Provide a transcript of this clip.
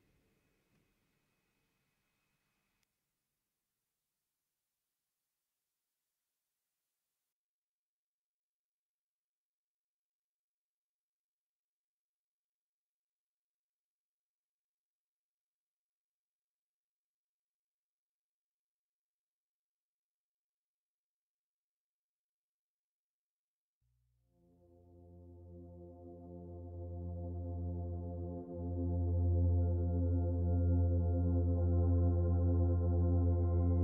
(no speech)